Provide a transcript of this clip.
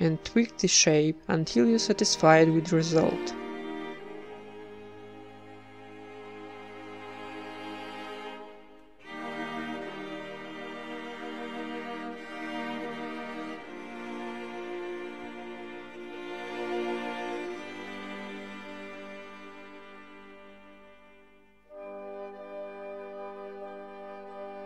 and tweak the shape until you're satisfied with the result.